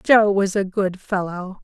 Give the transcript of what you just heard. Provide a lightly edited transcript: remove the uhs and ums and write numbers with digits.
Joe was a good fellow.